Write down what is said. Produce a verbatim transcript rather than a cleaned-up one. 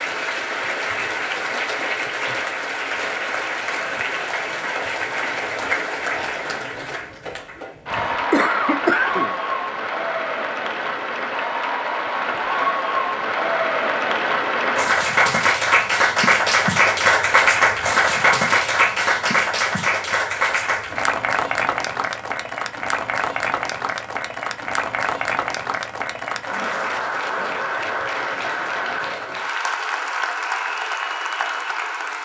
(no speech)